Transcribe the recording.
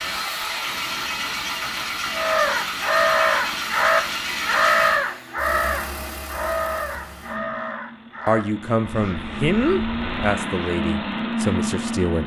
Are you come from him? Asked the lady. So Mr. Steelworm